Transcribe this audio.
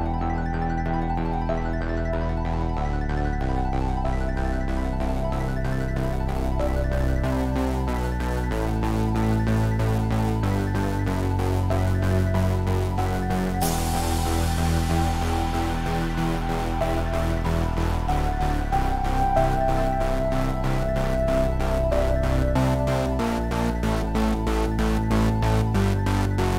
(no speech)